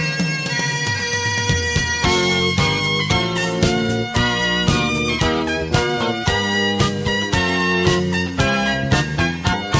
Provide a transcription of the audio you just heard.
(no speech)